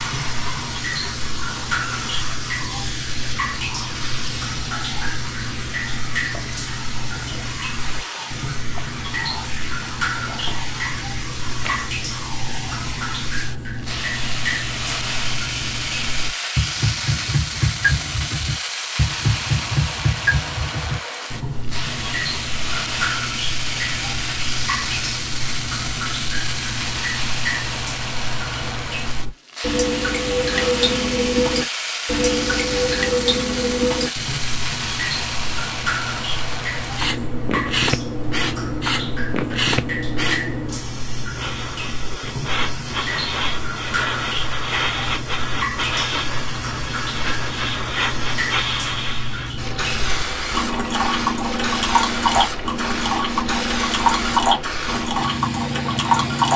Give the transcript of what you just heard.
(no speech)